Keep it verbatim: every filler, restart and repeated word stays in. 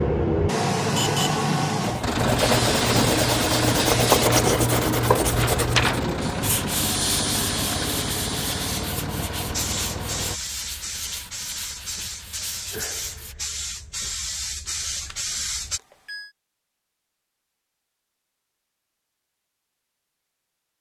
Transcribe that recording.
(no speech)